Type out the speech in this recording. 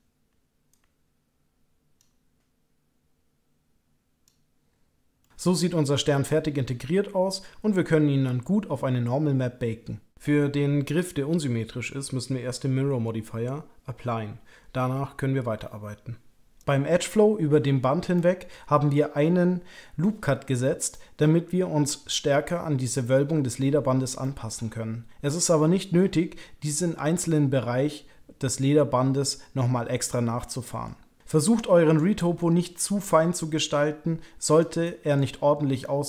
So sieht unser Stern fertig integriert aus und wir können ihn dann gut auf eine Normal Map baken. Für den Griff, der unsymmetrisch ist, müssen wir erst den Mirror Modifier applyen. Danach können wir weiterarbeiten. Beim Edge Flow über dem Band hinweg haben wir einen Loop Cut gesetzt, damit wir uns stärker an diese Wölbung des Lederbandes anpassen können. Es ist aber nicht nötig, diesen einzelnen Bereich des Lederbandes nochmal extra nachzufahren. Versucht euren Retopo nicht zu fein zu gestalten, sollte er nicht ordentlich aussehen.